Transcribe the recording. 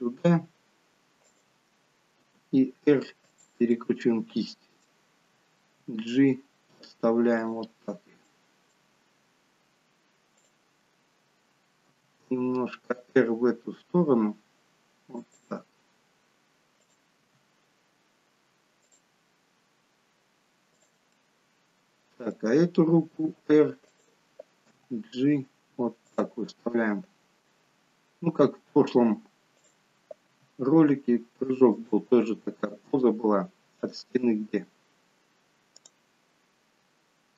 сюда и R перекручиваем кисть. G вставляем вот так. Немножко R в эту сторону. Вот так. Так, а эту руку R, G вот так выставляем. Ну, как в прошлом ролике прыжок был, тоже такая поза была от стены, где